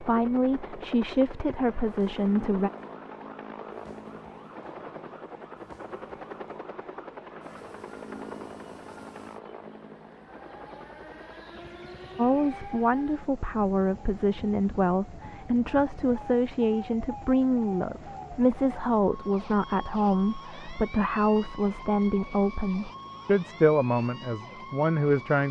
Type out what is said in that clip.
Finally, she shifted her position to All's wonderful power of position and wealth, and trust to association to bring love. Mrs. Holt was not at home, but the house was standing open. Stood still a moment as one who is trying